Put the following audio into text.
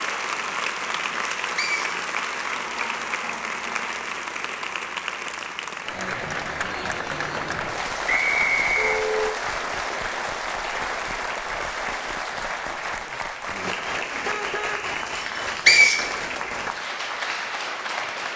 (no speech)